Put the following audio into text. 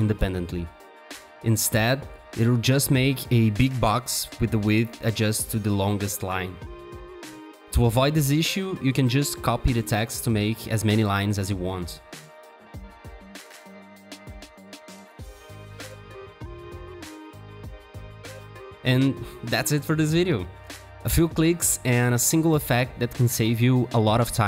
independently. Instead, it'll just make a big box with the width adjust to the longest line. To avoid this issue, you can just copy the text to make as many lines as you want. And that's it for this video. A few clicks and a single effect that can save you a lot of time.